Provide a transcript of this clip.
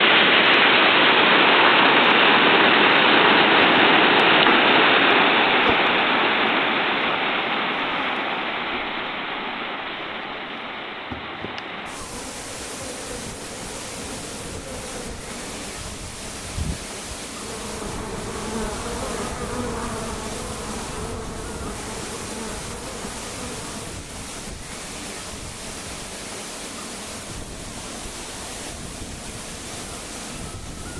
(no speech)